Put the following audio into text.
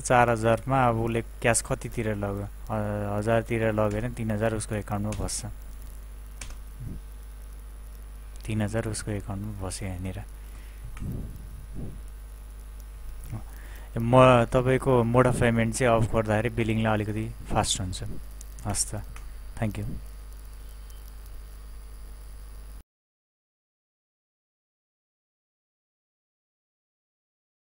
4000 मा अब उले क्याश कतितिर लग्यो 1000 तिर लग्यो भने 3000 उसको एकाउन्टमा बस्छ 3000 उसको एकाउन्टमा बस्यो यहाँनिर म तपाईको मोड अफ पेमेन्ट चाहिँ अफ गर्दाखेरि बिलिङले अलिकति फास्ट हुन्छ हस् त थ्यांक यू